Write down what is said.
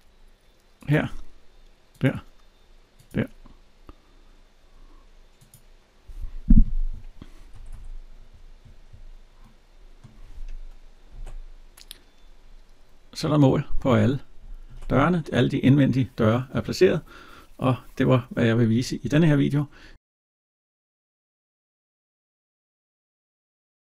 Her. Der. Der. Så er der mål på alle dørene. Alle de indvendige døre er placeret. Og det var, hvad jeg vil vise i denne her video.